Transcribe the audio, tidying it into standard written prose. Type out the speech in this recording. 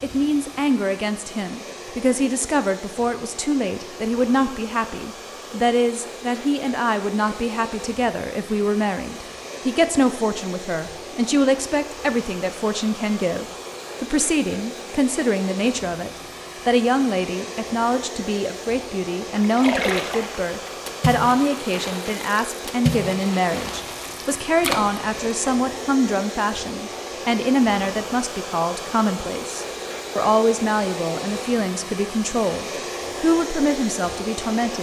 It means anger against him, because he discovered before it was too late that he would not be happy. That is, that he and I would not be happy together if we were married. He gets no fortune with her, and she will expect everything that fortune can give. The proceeding, considering the nature of it, that a young lady, acknowledged to be of great beauty and known to be of good birth, had on the occasion been asked and given in marriage, was carried on after a somewhat humdrum fashion, and in a manner that must be called commonplace. For all was malleable, and the feelings could be controlled. Who would permit himself to be tormented